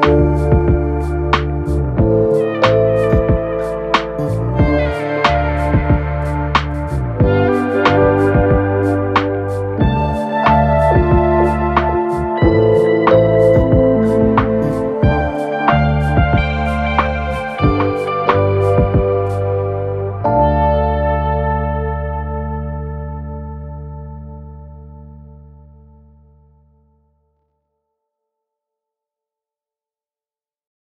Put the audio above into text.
(no speech)